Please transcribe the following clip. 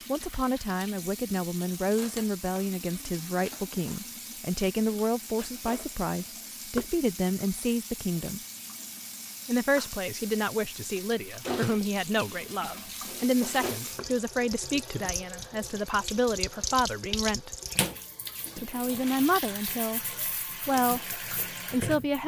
Once upon a time, a wicked nobleman rose in rebellion against his rightful king, and taking the royal forces by surprise, defeated them and seized the kingdom. In the first place, he did not wish to see Lydia, for whom he had no great love, and in the second, he was afraid to speak to Diana as to the possibility of her father being rent. To tell even my mother until, well, and Sylvia